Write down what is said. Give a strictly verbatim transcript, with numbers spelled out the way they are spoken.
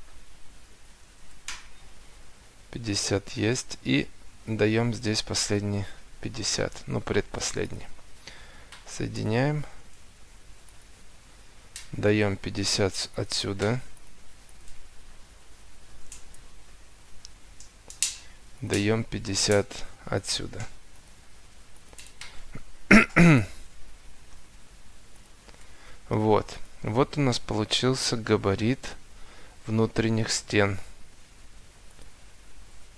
пятьдесят есть. И даем здесь последний пятьдесят. Ну, предпоследний. Соединяем. Даем пятьдесят отсюда. Даем пятьдесят отсюда. Вот. Вот у нас получился габарит внутренних стен.